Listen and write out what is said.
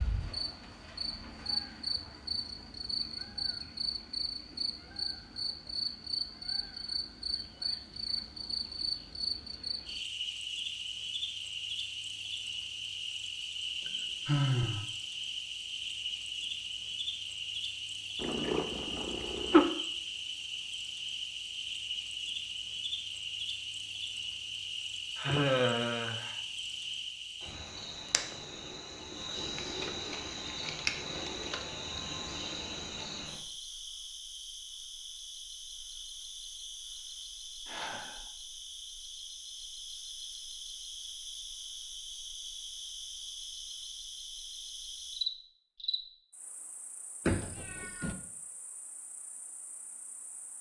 (no speech)